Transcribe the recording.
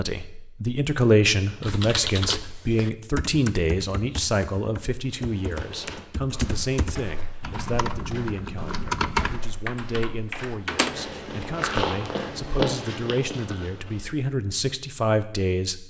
The intercalation of the Mexicans being 13 days on each cycle of 52 years comes to the same thing as that of the Julian calendar, which is 1 day in 4 years, and consequently supposes the duration of the year to be 365 days